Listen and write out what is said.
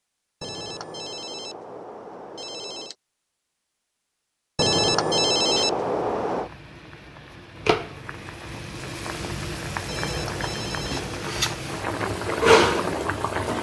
(no speech)